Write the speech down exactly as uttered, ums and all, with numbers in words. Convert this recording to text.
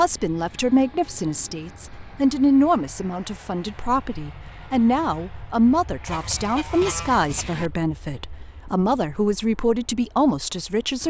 husband left her magnificent estates and an enormous amount of funded property, and now a mother drops down from the skies for her benefit, a mother who is reported to be almost as rich as